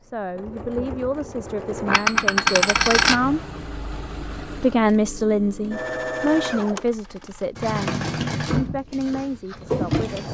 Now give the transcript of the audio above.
So, you believe you're the sister of this man, James Gilverthwaite, ma'am? Began Mr. Lindsay, motioning the visitor to sit down, and beckoning Maisie to stop with us.